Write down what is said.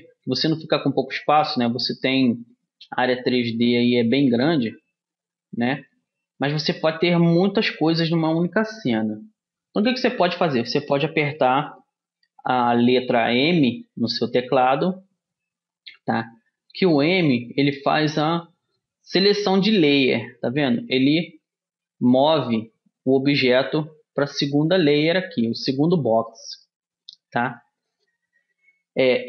você não ficar com pouco espaço, né? Você tem área 3D aí, é bem grande, né? Mas você pode ter muitas coisas numa única cena. Então, o que você pode fazer? Você pode apertar a letra M no seu teclado, tá? Que o M, ele faz a seleção de layer, tá vendo? Ele move o objeto para a segunda layer aqui, o segundo box, tá?